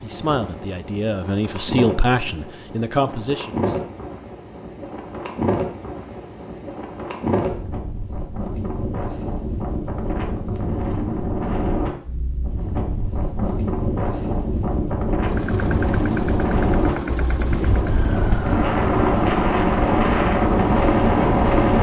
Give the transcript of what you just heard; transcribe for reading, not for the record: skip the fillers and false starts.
He smiled at the idea of any facile passion in their compositions.